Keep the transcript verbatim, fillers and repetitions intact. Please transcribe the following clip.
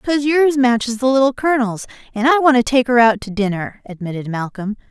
'cause yours matches the Little Colonel's, and I want to take her out to dinner," admitted Malcolm.